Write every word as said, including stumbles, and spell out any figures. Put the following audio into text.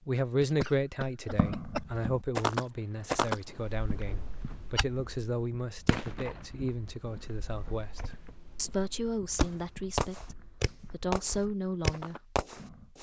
We have risen a great height today, and I hope it will not be necessary to go down again, but it looks as though we must dip a bit even to go to the southwest. Virtuosi in that respect, but also no longer.